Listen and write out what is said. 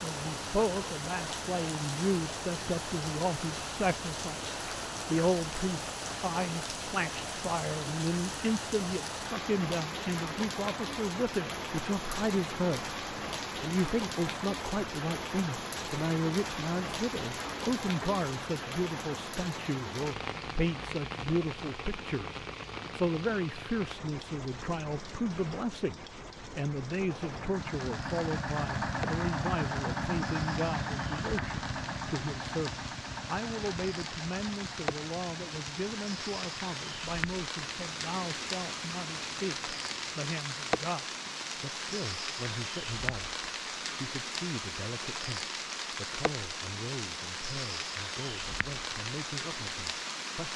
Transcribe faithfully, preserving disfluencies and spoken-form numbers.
And he spoke, and that slain Jew stepped up to the altar to sacrifice. The old priest's eyes flashed fire, and in an instant he had struck him down, and the Greek officers with him. But your pride is hurt, and you think it's not quite the right thing to marry a rich man's widow. Who can carve such beautiful statues or paint such beautiful pictures? So the very fierceness of the trial proved a blessing, and the days of torture were followed by a revival of faith in God and devotion to his service. I will obey the commandments of the law that was given unto our fathers by Moses, that thou shalt not escape the hands of God. But still, when he set him down, he could see the delicate tint, the color and rose and pearl and gold that went from making up of him.